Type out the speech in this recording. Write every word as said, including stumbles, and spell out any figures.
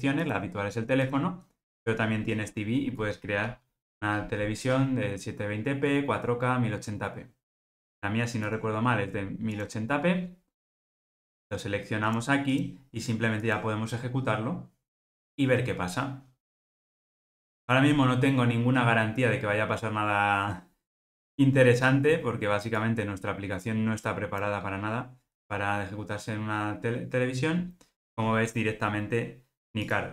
opciones. La habitual es el teléfono, pero también tienes T V y puedes crear una televisión de setecientos veinte p, cuatro K, mil ochenta p. La mía, si no recuerdo mal, es de mil ochenta p. Lo seleccionamos aquí y simplemente ya podemos ejecutarlo y ver qué pasa. Ahora mismo no tengo ninguna garantía de que vaya a pasar nada interesante porque básicamente nuestra aplicación no está preparada para nada para ejecutarse en una tele televisión. Como ves, directamente ni carga.